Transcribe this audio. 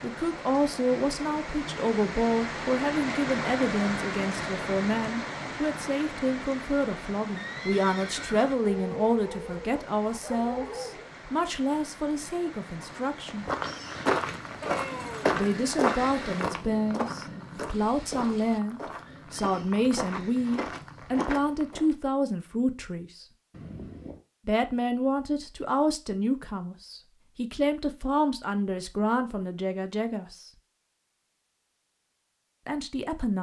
The cook also was now pitched overboard for having given evidence against the 4 men who had saved him from further flogging. We are not traveling in order to forget ourselves, much less for the sake of instruction. They disembarked on its banks, plowed some land, sowed maize and wheat, and planted 2,000 fruit trees. Batman wanted to oust the newcomers. He claimed the farms under his grant from the Jagga Jaggas and the Apennines.